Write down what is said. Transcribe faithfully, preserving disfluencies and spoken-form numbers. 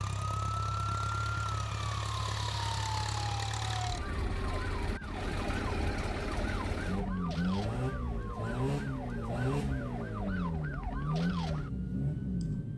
(no speech)